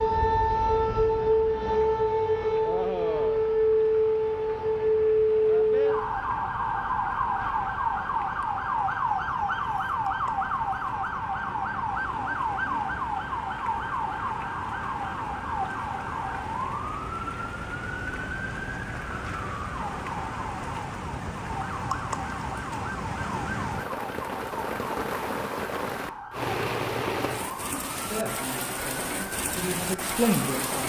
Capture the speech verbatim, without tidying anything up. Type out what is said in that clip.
Explain this.